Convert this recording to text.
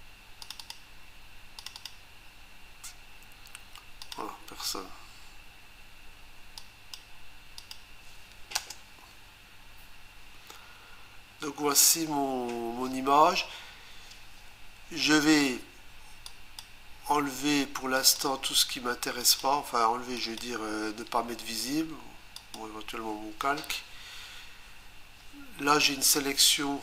Voilà, personne. Donc voici mon image. Je vais enlever pour l'instant tout ce qui ne m'intéresse pas. Enfin enlever, je veux dire ne pas mettre visible. Bon, éventuellement mon calque. Là j'ai une sélection